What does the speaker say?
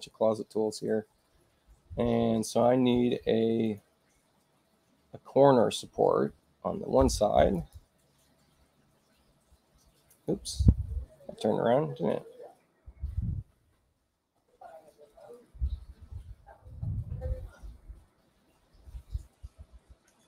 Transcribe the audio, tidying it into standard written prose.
of closet tools here. And so I need a corner support on the one side. Oops, I turned around, didn't it?